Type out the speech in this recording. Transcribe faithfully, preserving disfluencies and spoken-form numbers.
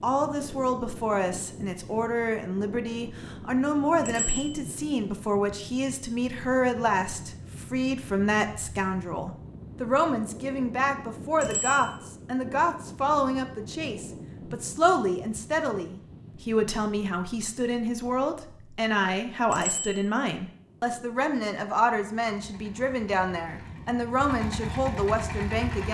All this world before us, in its order and liberty, are no more than a painted scene before which he is to meet her at last, freed from that scoundrel. The Romans giving back before the Goths, and the Goths following up the chase, but slowly and steadily. He would tell me how he stood in his world, and I how I stood in mine. Lest the remnant of Otter's men should be driven down there, and the Romans should hold the western bank again.